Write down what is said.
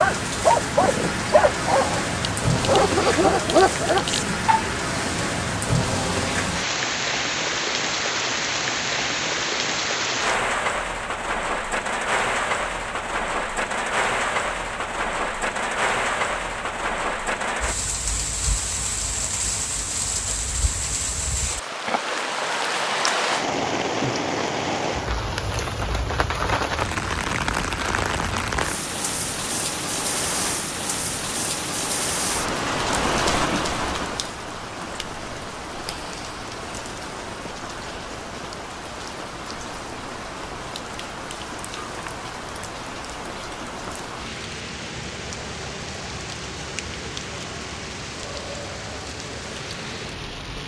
(no speech)